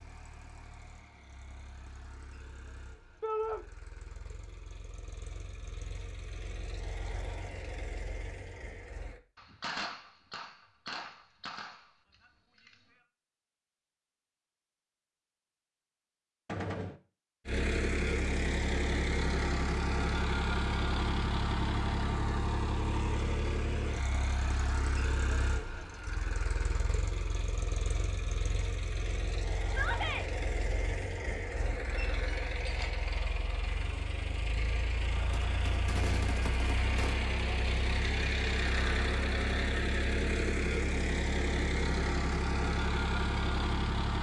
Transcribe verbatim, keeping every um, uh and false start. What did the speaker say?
(no speech)